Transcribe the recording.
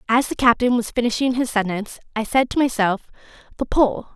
As the captain was finishing his sentence, I said to myself, "The pole.